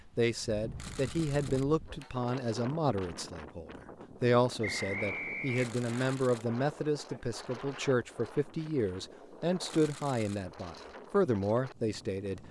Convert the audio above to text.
They said that he had been looked upon as a moderate slaveholder. They also said that he had been a member of the Methodist Episcopal Church for 50 years and stood high in that body. Furthermore, they stated